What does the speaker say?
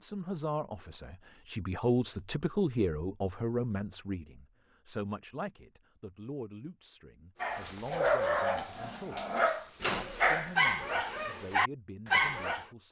handsome hussar officer, she beholds the typical hero of her romance reading, so much like it that Lord Lutestring has long ago gone to consult, from her memory as though he had been but a musical